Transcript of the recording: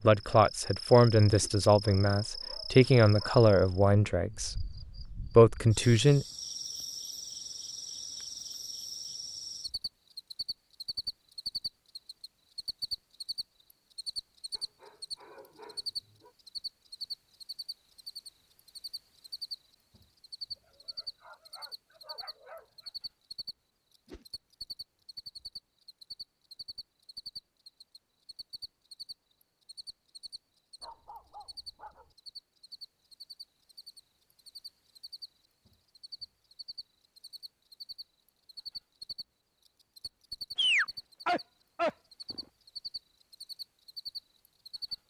Blood clots had formed in this dissolving mass, taking on the color of wine dregs. Both contusion